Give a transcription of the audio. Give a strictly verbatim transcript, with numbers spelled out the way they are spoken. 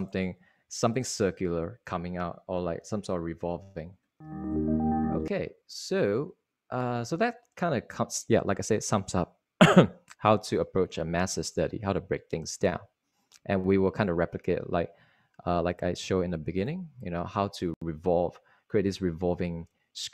something something circular coming out, or like some sort of revolving. Okay, so uh, so that kind of comes, yeah, like I said, sums up how to approach a master study, how to break things down, and we will kind of replicate like uh, like I showed in the beginning, you know, how to revolve, create this revolving